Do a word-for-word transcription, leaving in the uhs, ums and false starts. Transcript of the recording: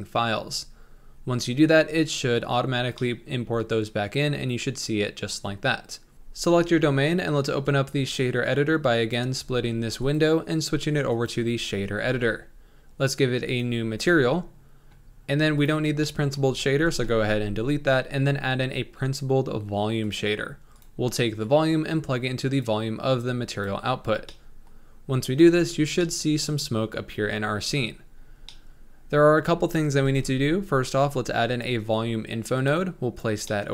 files. Once you do that, it should automatically import those back in, and you should see it just like that. Select your domain, and let's open up the shader editor by again splitting this window and switching it over to the shader editor. Let's give it a new material, and then we don't need this principled shader, so go ahead and delete that, and then add in a principled volume shader. We'll take the volume and plug it into the volume of the material output. Once we do this, you should see some smoke appear in our scene. There are a couple things that we need to do. First off, let's add in a volume info node. We'll place that